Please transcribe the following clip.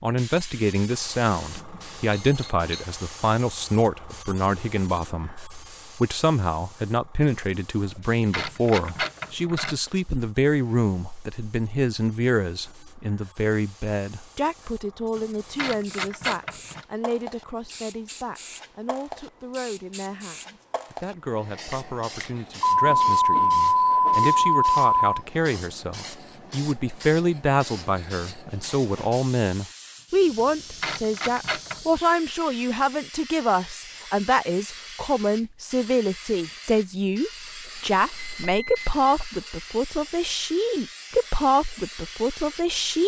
On investigating this sound, he identified it as the final snort of Bernard Higginbotham, which somehow had not penetrated to his brain before. She was to sleep in the very room that had been his and Vera's, in the very bed. Jack put it all in the two ends of a sack and laid it across Betty's back, and all took the road in their hands. If that girl had proper opportunity to dress Mr. Eden, and if she were taught how to carry herself, you would be fairly dazzled by her, and so would all men. "We want," says Jack, "what I'm sure you haven't to give us, and that is common civility." Says you, "Jack, make a path with the foot of the sheep. Make a path with the foot of the sheep."